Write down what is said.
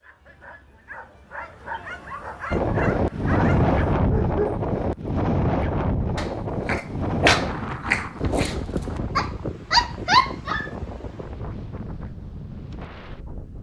(no speech)